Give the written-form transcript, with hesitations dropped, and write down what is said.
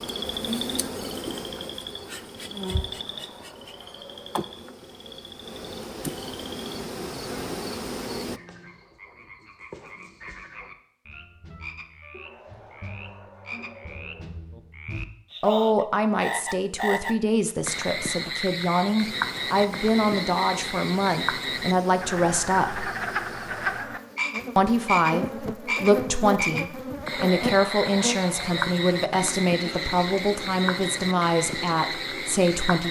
Oh, I might stay 2 or 3 days this trip, said the kid, yawning. I've been on the Dodge for a month, and I'd like to rest up. 25 looked 20, and a careful insurance company would have estimated the probable time of his demise at, say, 23.